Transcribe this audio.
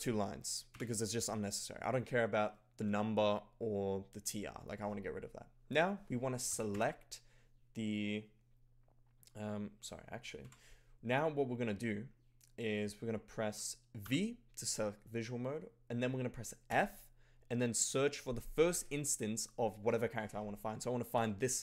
2 lines because it's just unnecessary. I don't care about the number or the TR. Like I want to get rid of that. Now we want to select the, now what we're going to do is we're going to press V to select visual mode, and then we're going to press F and then search for the first instance of whatever character I want to find. So I want to find this